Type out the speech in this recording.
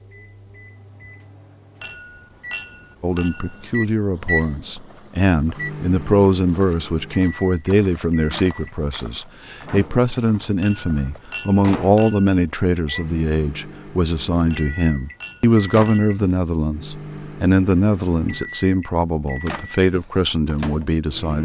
Old and peculiar abhorrence, and, in the prose and verse which came forth daily from their secret presses, a precedence in infamy among all the many traitors of the age was assigned to him. He was governor of the Netherlands, and in the Netherlands it seemed probable that the fate of Christendom would be decided.